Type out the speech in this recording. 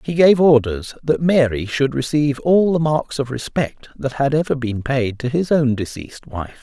He gave orders that Mary should receive all the marks of respect that had ever been paid to his own deceased wife.